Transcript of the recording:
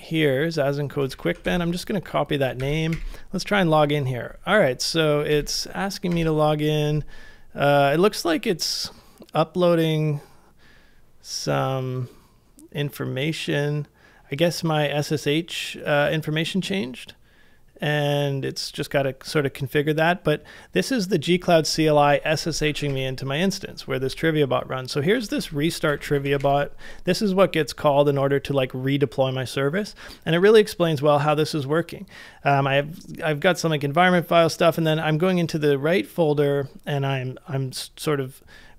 here, Zazencode's QuickBen. I'm just going to copy that name. Let's try and log in here. All right, so it's asking me to log in. It looks like it's uploading some information. I guess my SSH information changed, and it's just got to sort of configure that. But this is the gCloud CLI SSHing me into my instance where this TriviaBot runs. So here's this restart TriviaBot. This is what gets called in order to like redeploy my service. And it really explains well how this is working. I've got some like environment file stuff, and then I'm going into the right folder and I'm sort of